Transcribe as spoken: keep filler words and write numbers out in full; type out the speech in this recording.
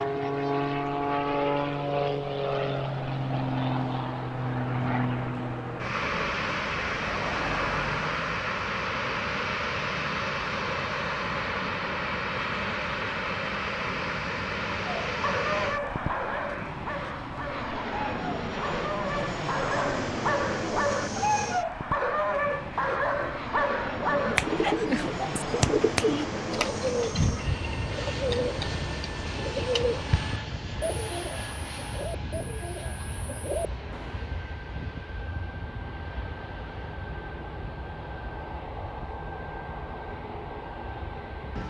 (no speech)